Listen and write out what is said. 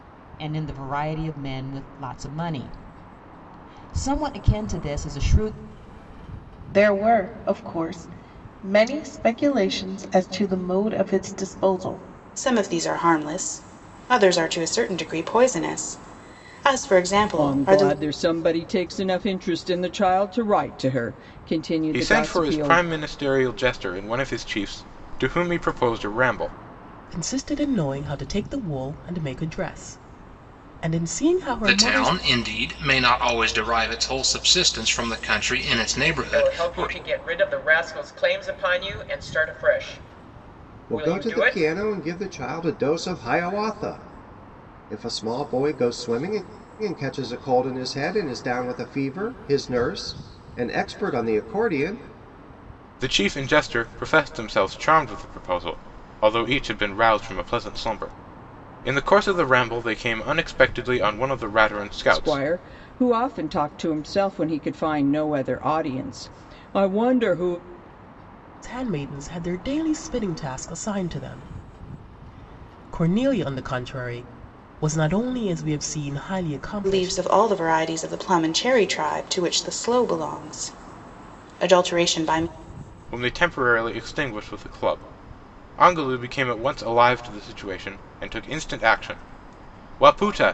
and in the variety of men with lots of money. Somewhat akin to this is a shrewd... There were, of course, many speculations as to the mode of its disposal. Some of these are harmless, others are to a certain degree poisonous. As, for example, I'm glad there's somebody takes enough interest in the child to write to her, continued the He sent for his prime ministerial jester and one of his chiefs, to whom he proposed a ramble. Consisted in knowing how to take the wool and make a dress, and in seeing how her The town, indeed, may not always derive its whole subsistence from the country in its neighborhood. It will help you to get rid of the rascal's claims upon you and start afresh. We'll go to the piano and give the child a dose of Hiawatha. If a small boy goes swimming and catches a cold in his head and is down with a fever, his nurse, an expert on the accordion... The chief and jester professed themselves charmed with the proposal, although each had been roused from a pleasant slumber. In the course of the ramble they came unexpectedly on one of the Radaran scouts. Squire, who often talked to himself when he could find no other audience. I wonder who... Handmaidens had their daily spinning task assigned to them. Cornelia, on the contrary, was not only, as we have seen, highly accomplished... Leaves of all the varieties of the plum and cherry tribe to which the sloe belongs. Adulteration by... Whom they temporarily extinguished with a club. Angaloo became at once alive to the situation, and took instant action. Wapoota,